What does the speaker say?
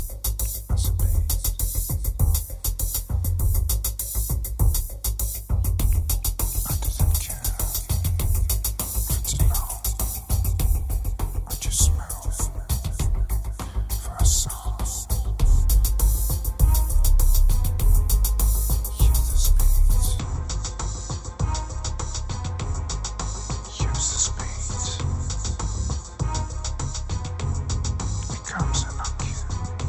(no speech)